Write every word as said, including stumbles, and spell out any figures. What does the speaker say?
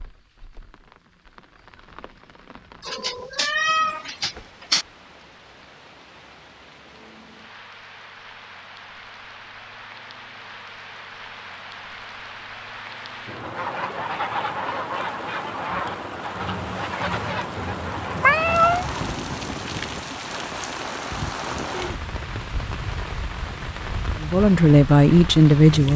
voluntarily by each individual.